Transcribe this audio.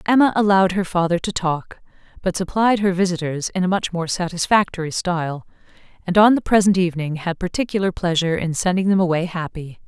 Emma allowed her father to talk, but supplied her visitors in a much more satisfactory style, and on the present evening had particular pleasure in sending them away happy.